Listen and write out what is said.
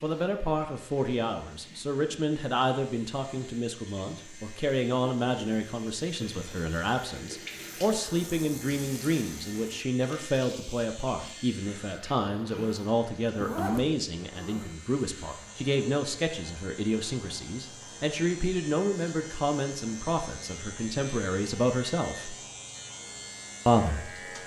For the better part of 40 hours, Sir Richmond had either been talking to Miss Gramont, or carrying on imaginary conversations with her in her absence, or sleeping and dreaming dreams in which she never failed to play a part, even if at times it was an altogether amazing and incongruous part. She gave no sketches of her idiosyncrasies, and she repeated no remembered comments and profits of her contemporaries about herself. Father,